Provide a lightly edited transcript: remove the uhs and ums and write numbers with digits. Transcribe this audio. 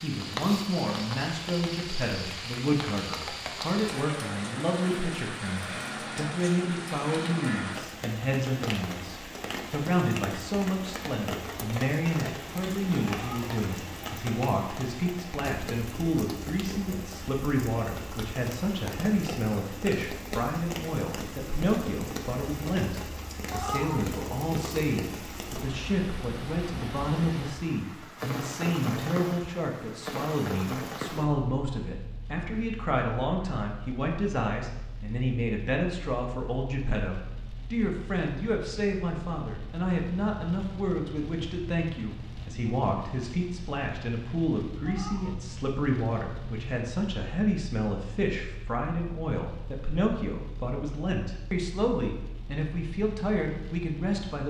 He was once more Master Geppetto, the woodcarver, hard at work on a lovely picture frame, decorated with flowers and leaves and heads of animals. Surrounded by so much splendor, the marionette hardly knew what he was doing. As he walked, his feet splashed in a pool of greasy and slippery water, which had such a heavy smell of fish fried in oil that Pinocchio thought it was Lent. The sailors were all saved, but the ship went right to the bottom of the sea, and the same terrible shark that swallowed me swallowed most of it. After he had cried a long time, he wiped his eyes, and then he made a bed of straw for old Geppetto. "Dear friend, you have saved my father, and I have not enough words with which to thank you." As he walked, his feet splashed in a pool of greasy and slippery water, which had such a heavy smell of fish fried in oil that Pinocchio thought it was Lent. Very slowly, and if we feel tired, we can rest by the